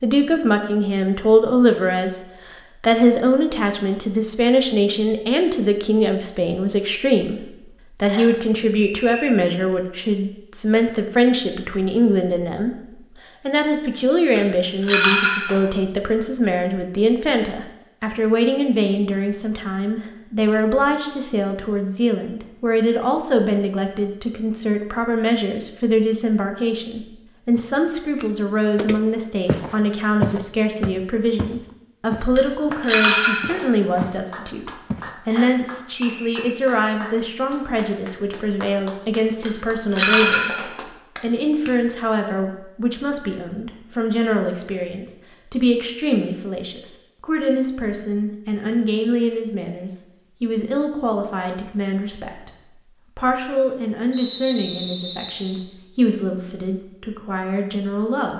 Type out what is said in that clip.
The Duke of Buckingham told Olivarez that his own attachment to the Spanish nation and to the King of Spain was extreme, that he would contribute to every measure which should cement the friendship between England and them, and that his peculiar ambition would be to facilitate the prince's marriage with the Infanta. After waiting in vain during some time, they were obliged to sail towards Zealand, where it had also been neglected to concert proper measures for their disembarkation, and some scruples arose among the states on account of the scarcity of provisions. Of political courage he certainly was destitute, and thence chiefly is derived the strong prejudice which prevails against his personal bravery, an inference, however, which must be owned, from general experience, to be extremely fallacious. Awkward in his person and ungainly in his manners, he was ill qualified to command respect. Partial and undiscerning in his affections, he was little fitted to acquire general love.